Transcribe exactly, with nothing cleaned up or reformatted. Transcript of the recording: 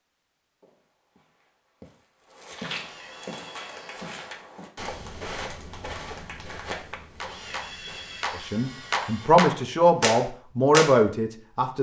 and promised to show Bob more about it after